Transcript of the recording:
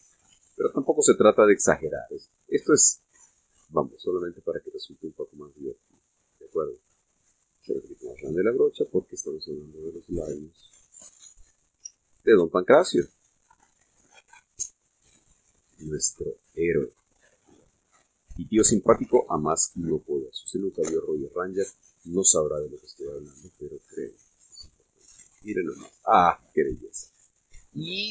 Pero tampoco se trata de exagerar. Esto es, vamos, solamente para que resulte un poco más divertido. ¿De acuerdo? Pero quitamos de la brocha porque estamos hablando de los labios de Don Pancracio, nuestro héroe. Y tío simpático a más no poder. Si usted nunca vio Roger Ranger, no sabrá de lo que estoy hablando, pero creo. Miren nomás. ¡Ah, qué belleza! Y